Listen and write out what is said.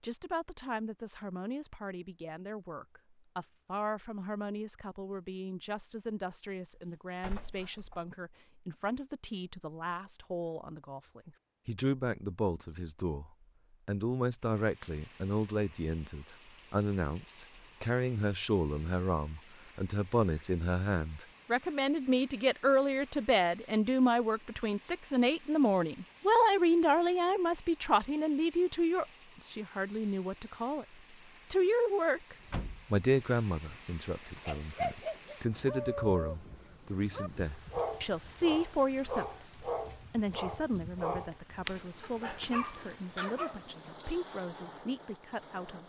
Just about the time that this harmonious party began their work, a far from harmonious couple were being just as industrious in the grand, spacious bunker in front of the tee to the last hole on the golf links. He drew back the bolt of his door, and almost directly an old lady entered, unannounced, carrying her shawl on her arm and her bonnet in her hand. Recommended me to get earlier to bed and do my work between 6 and 8 in the morning. Well, Irene, darling, I must be trotting and leave you to your... She hardly knew what to call it. To your work. My dear grandmother, interrupted Valentine, consider decorum, the recent death. Shall see for yourself. And then she suddenly remembered that the cupboard was full of chintz curtains and little bunches of pink roses neatly cut out of